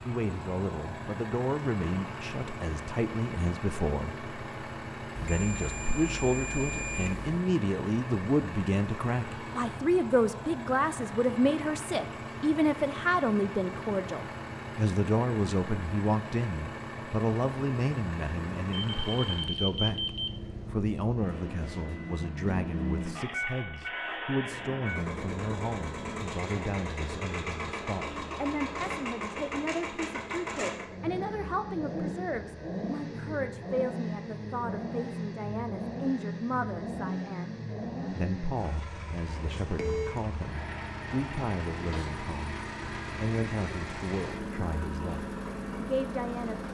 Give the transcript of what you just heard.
He waited a little, but the door remained shut as tightly as before. Then he just put his shoulder to it, and immediately the wood began to crack. Why, 3 of those big glasses would have made her sick, even if it had only been cordial. As the door was open, he walked in, but a lovely maiden met him and implored him to go back, for the owner of the castle was a dragon with 6 heads, who had stolen her from her home and brought her down to this underground spot. And then pressing her to take another piece of fruitcake and another helping of preserves. My courage fails me at the thought of facing Diana's injured mother, sighed Anne. Then Paul, as the shepherd called him, grew tired of living at home, and went out into the world to try his luck. He gave Diana